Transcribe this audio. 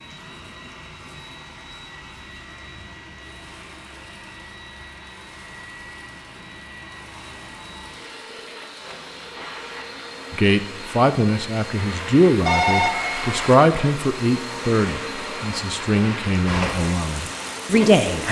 Gate, 5 minutes after his due arrival, described him for 8:30, and Sestrini came in alone. Every day